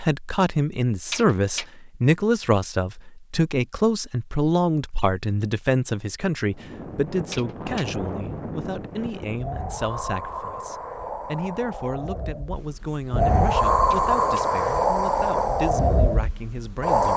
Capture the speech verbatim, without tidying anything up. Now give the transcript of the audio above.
had caught him in the service, Nicholas Rostov took a close and prolonged part in the defense of his country, but did so casually, without any aim at self-sacrifice. And he therefore looked at what was going on in Russia without despair and without dismally racking his brains over